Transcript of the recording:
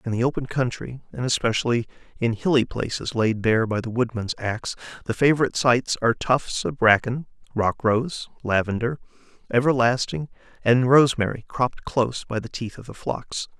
In the open country, and especially in hilly places laid bare by the woodman's axe, the favorite sites are tufts of bracken, rock rose, lavender, everlasting, and rosemary cropped close by the teeth of the flocks.